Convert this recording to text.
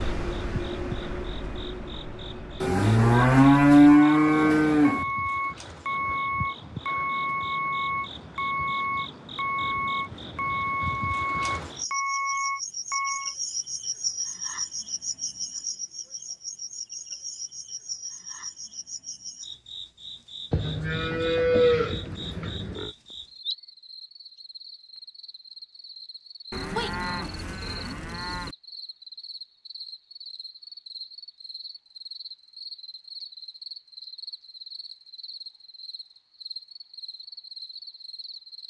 (no speech)